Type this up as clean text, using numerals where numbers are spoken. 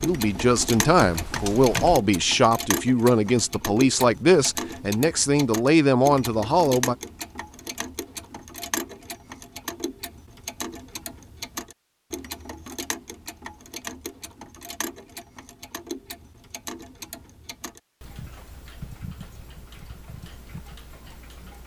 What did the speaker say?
You'll be just in time, or we'll all be shocked if you run against the police like this, and next thing to lay them onto the hollow by...